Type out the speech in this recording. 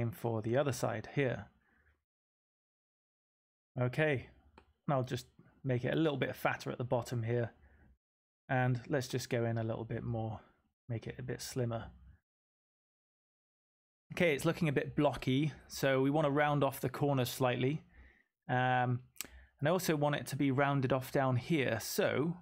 for the other side here. Okay, I'll just make it a little bit fatter at the bottom here, and let's just go in a little bit more, make it a bit slimmer. Okay, it's looking a bit blocky, so we want to round off the corners slightly, and I also want it to be rounded off down here, so